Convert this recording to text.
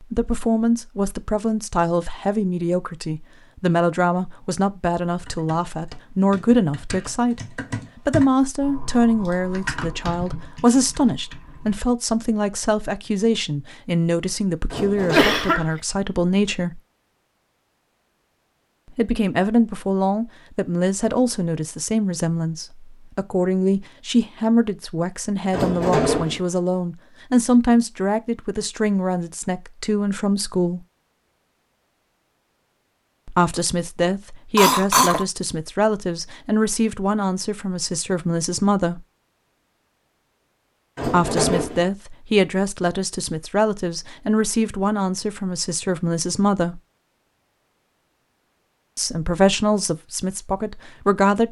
The performance was the prevalent style of heavy mediocrity. The melodrama was not bad enough to laugh at, nor good enough to excite. But the master, turning rarely to the child, was astonished, and felt something like self-accusation in noticing the peculiar effect upon her excitable nature. It became evident before long that Mliss had also noticed the same resemblance. Accordingly, she hammered its waxen head on the rocks when she was alone, and sometimes dragged it with a string round its neck to and from school. After Smith's death, he addressed letters to Smith's relatives and received one answer from a sister of Mliss's mother. And professionals of Smith's pocket were gathered